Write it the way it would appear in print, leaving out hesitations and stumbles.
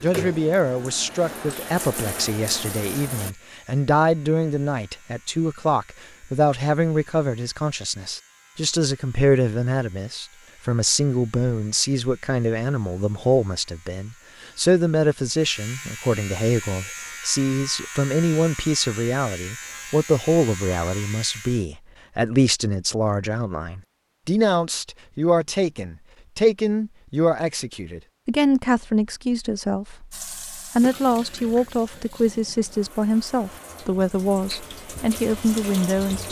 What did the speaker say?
Judge Ribeiro was struck with apoplexy yesterday evening and died during the night at 2 o'clock without having recovered his consciousness. Just as a comparative anatomist, from a single bone, sees what kind of animal the whole must have been, so the metaphysician, according to Hegel, sees from any one piece of reality what the whole of reality must be, at least in its large outline. Denounced, you are taken. Taken, you are executed. Again Catherine excused herself, and at last he walked off to quiz his sisters by himself. The weather was, and he opened the window and